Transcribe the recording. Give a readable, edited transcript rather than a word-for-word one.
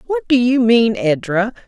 What do you mean, Edra?